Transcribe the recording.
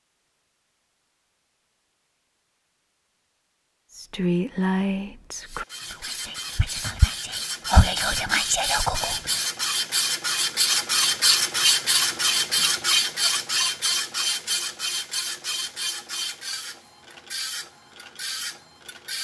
Street lights.